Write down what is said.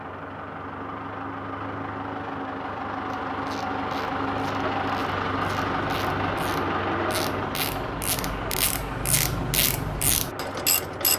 (no speech)